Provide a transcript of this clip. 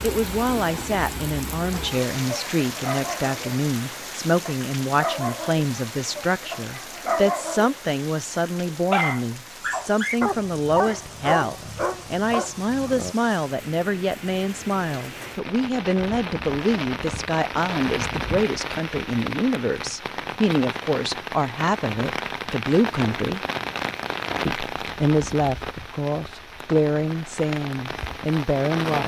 It was while I sat in an armchair in the street the next afternoon, smoking and watching the flames of this structure, that something was suddenly born in me, something from the lowest hell. And I smiled a smile that never yet man smiled. But we have been led to believe that Sky Island is the greatest country in the universe, meaning, of course, our half of it, the blue country. And this left, of course, glaring sand and barren rock.